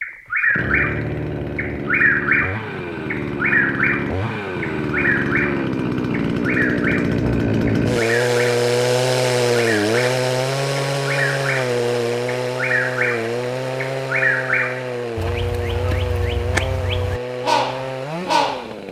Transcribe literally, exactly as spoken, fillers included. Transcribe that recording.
(no speech)